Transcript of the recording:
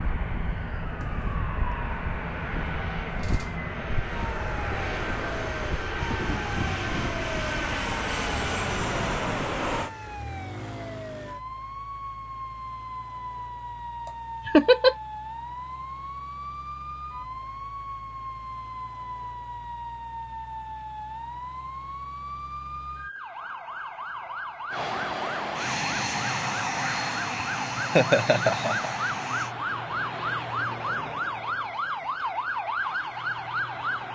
(no speech)